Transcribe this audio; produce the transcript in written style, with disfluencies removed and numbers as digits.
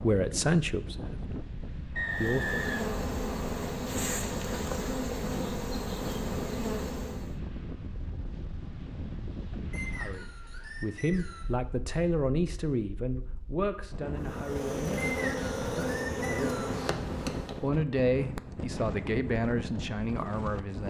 where at Sancho observed, the author. With him, like the tailor on Easter Eve, and works done in a hurry. On a day, he saw the gay banners and shining armor of his